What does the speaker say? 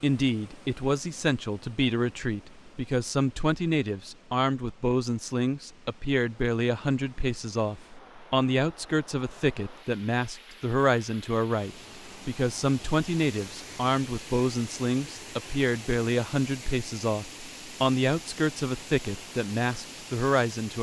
Indeed, it was essential to beat a retreat, because some 20 natives, armed with bows and slings, appeared barely 100 paces off, on the outskirts of a thicket that masked the horizon to our right, because some 20 natives, armed with bows and slings, appeared barely 100 paces off, on the outskirts of a thicket that masked the horizon to